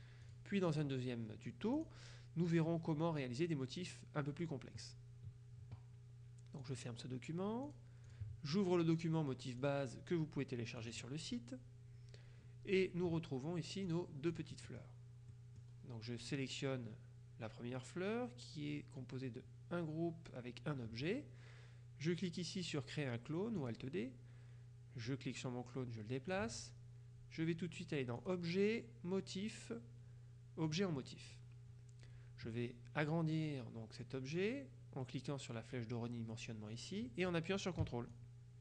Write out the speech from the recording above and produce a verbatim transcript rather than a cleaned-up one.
Puis dans un deuxième tuto, nous verrons comment réaliser des motifs un peu plus complexes. Donc je ferme ce document, j'ouvre le document motif base que vous pouvez télécharger sur le site, et nous retrouvons ici nos deux petites fleurs. Donc je sélectionne la première fleur qui est composée de un groupe avec un objet. Je clique ici sur créer un clone ou Alt D. Je clique sur mon clone, je le déplace. Je vais tout de suite aller dans objet, motif, objet en motif. Je vais agrandir donc cet objet en cliquant sur la flèche de redimensionnement ici et en appuyant sur contrôle.